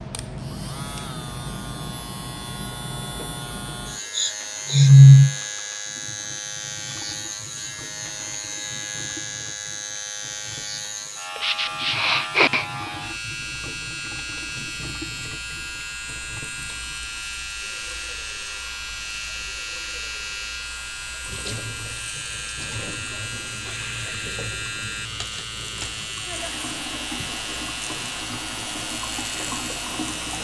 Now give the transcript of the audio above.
(no speech)